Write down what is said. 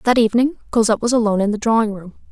That evening, Cosette was alone in the drawing room.